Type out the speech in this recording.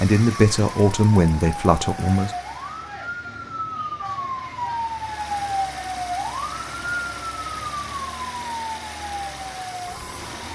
and in the bitter autumn wind they flutter almost.